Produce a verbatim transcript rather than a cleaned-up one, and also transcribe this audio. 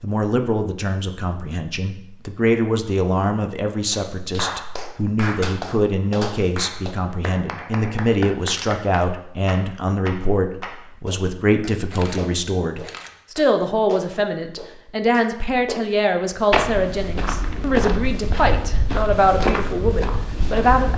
The more liberal the terms of comprehension, the greater was the alarm of every separatist who knew that he could in no case be comprehended. In the committee it was struck out, and, on the report, was with great difficulty restored. Still, the hall was effeminate, and Anne's père Tellier was called Sarah Jennings. Members agreed to fight, not about a beautiful woman, but about an